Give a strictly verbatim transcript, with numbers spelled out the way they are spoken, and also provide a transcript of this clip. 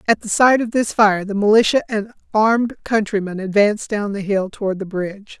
At the sight of this fire, the militia and armed countrymen advanced down the hill toward the bridge.